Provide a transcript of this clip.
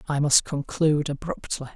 I must conclude abruptly.